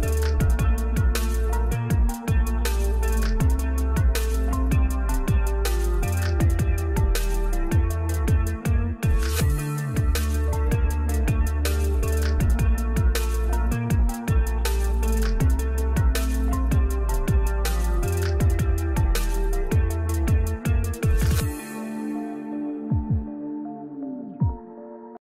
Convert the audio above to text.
(no speech)